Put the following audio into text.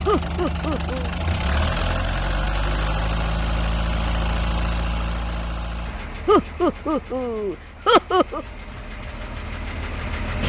(no speech)